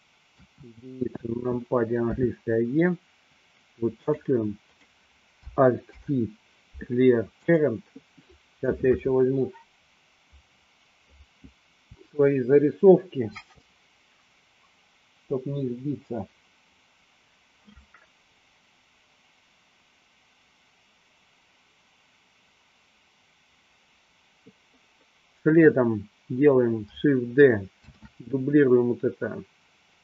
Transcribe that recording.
Единицу лампаде английское E. Вытаскиваем. Alt-T. Clear Current. Сейчас я еще возьму свои зарисовки, чтобы не сбиться. Следом делаем Shift-D, дублируем вот это